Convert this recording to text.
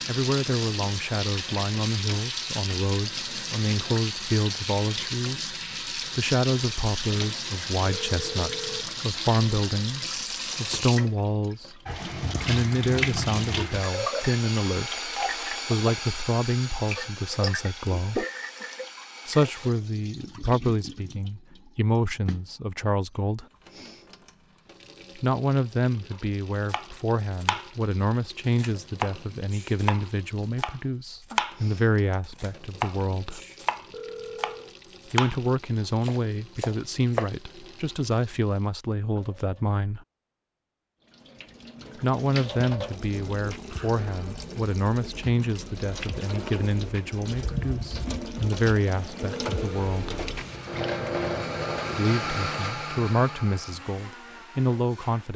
Everywhere there were long shadows lying on the hills, on the roads, on the enclosed fields of olive trees, the shadows of poplars, of wide chestnuts, of farm buildings, of stone walls, and in midair the sound of a bell, thin and alert, was like the throbbing pulse of the sunset glow. Such were the, properly speaking, emotions of Charles Gould. Not one of them could be aware beforehand what enormous changes the death of any given individual may produce in the very aspect of the world. He went to work in his own way because it seemed right, just as I feel I must lay hold of that mine. Not one of them could be aware beforehand what enormous changes the death of any given individual may produce in the very aspect of the world. Leave taking to remark to Mrs. Gould, in a low, confident